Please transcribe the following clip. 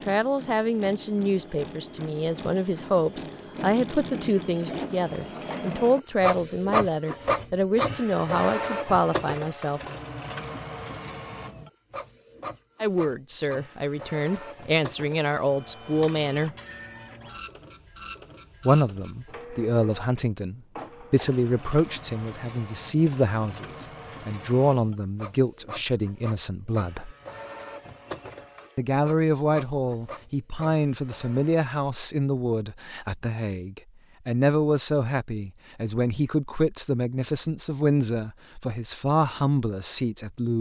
Traddles having mentioned newspapers to me as one of his hopes, I had put the two things together and told Traddles in my letter that I wished to know how I could qualify myself. "My word, sir," I returned, answering in our old school manner. One of them, the Earl of Huntingdon, bitterly reproached him with having deceived the Houses and drawn on them the guilt of shedding innocent blood. The gallery of Whitehall, he pined for the familiar house in the wood at The Hague, and never was so happy as when he could quit the magnificence of Windsor for his far humbler seat at Loo.